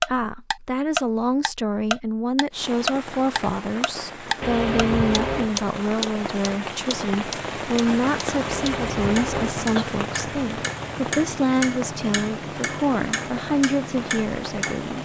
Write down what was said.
That is a long story, and one that shows our forefathers, though they knew nothing about railroads or electricity, were not such simpletons as some folks think. But this land was tilled for corn for hundreds of years, I believe.